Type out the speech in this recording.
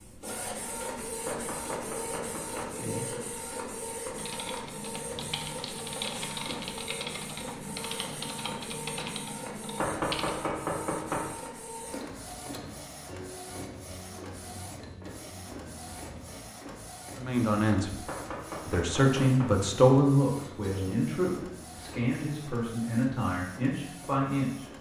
Remained unanswered. Their searching but stolen looks, which in truth scanned his person and attire inch by inch,